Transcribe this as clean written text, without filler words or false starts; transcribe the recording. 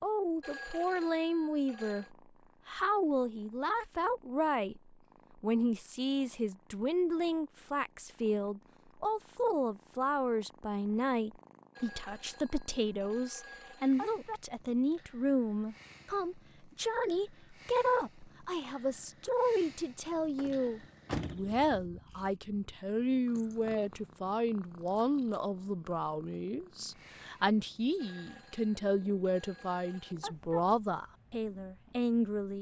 Oh, the poor lame weaver! How will he laugh outright when he sees his dwindling flax field all full of flowers by night!" He touched the potatoes and looked at the neat room. "Come, Johnny, get up! I have a story to tell you." "Well, I can tell you where to find one of the brownies, and he can tell you where to find his brother," Taylor angrily